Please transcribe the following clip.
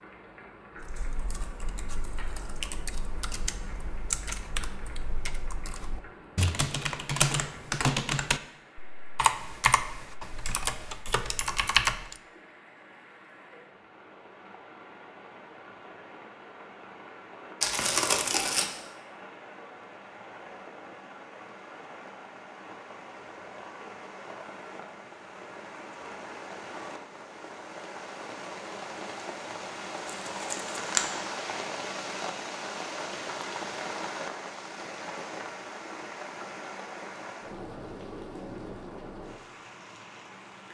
(no speech)